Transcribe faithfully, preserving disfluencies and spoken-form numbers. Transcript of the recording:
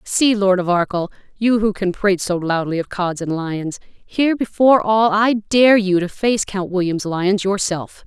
See, Lord of Arkle, you who can prate so loudly of cods and lions, here before all I dare you to face Count William's lions yourself.